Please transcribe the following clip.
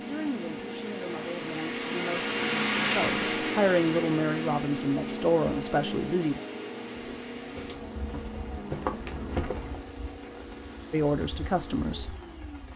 During the winter, she and her mother had managed to do most of the work themselves, hiring little Mary Robinson next door on especially busy orders to customers.